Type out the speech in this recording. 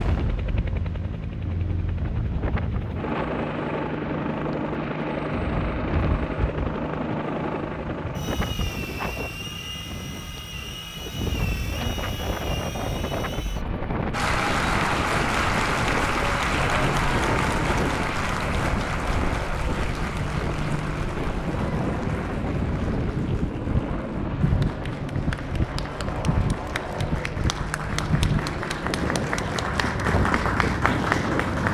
(no speech)